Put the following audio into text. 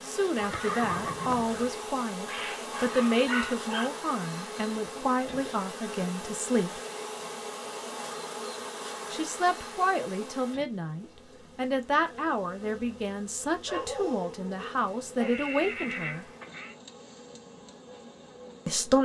Soon after that all was quiet, but the maiden took no harm and went quietly off again to sleep. She slept quietly till midnight, and at that hour there began such a tumult in the house that it awakened her.